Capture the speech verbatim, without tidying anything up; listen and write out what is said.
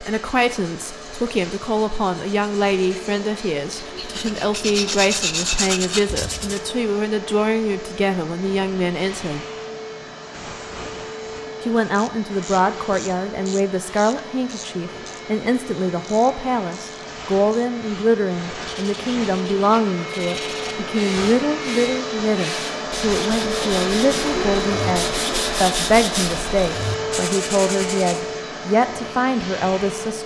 An acquaintance took him to call upon a young lady friend of his, to whom Elsie Grayson was paying a visit, and the two were in the drawing room together when the young man entered. She went out into the broad courtyard and waved a scarlet handkerchief, and instantly the whole palace, golden and glittering, and the kingdom belonging to it, became little, little, little, till it went into a little golden egg. Thus begged him to stay, but he told her he had yet to find her eldest sister.